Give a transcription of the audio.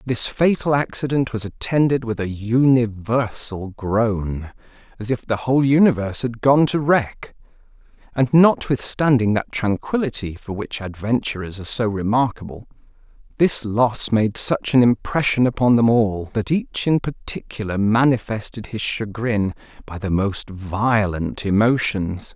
This fatal accident was attended with a universal groan, as if the whole universe had gone to wreck. And notwithstanding that tranquillity for which adventurers are so remarkable, this loss made such an impression upon them all that each in particular manifested his chagrin by the most violent emotions.